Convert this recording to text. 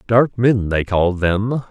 Dark men they called them,